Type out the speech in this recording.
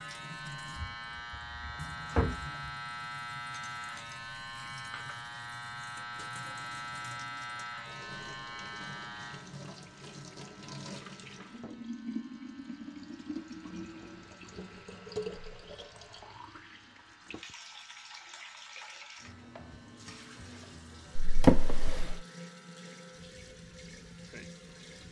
(no speech)